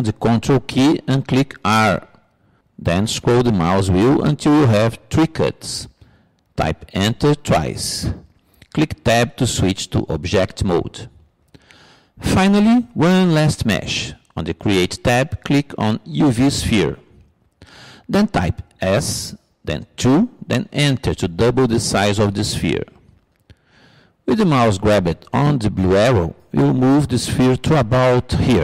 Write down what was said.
the Ctrl key and click R. Then scroll the mouse wheel until you have 3 cuts. Type Enter twice. Click Tab to switch to Object Mode. Finally, one last mesh. On the Create tab, click on UV Sphere. Then type S, then 2, then Enter to double the size of the sphere. With the mouse grabbed on the blue arrow, we'll move the sphere to about here.